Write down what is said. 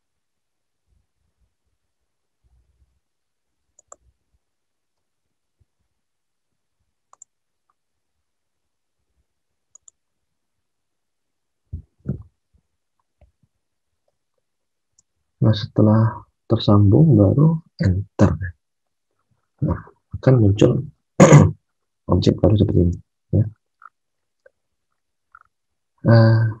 Nah, setelah tersambung baru enter. Nah, akan muncul objek baru seperti ini ya.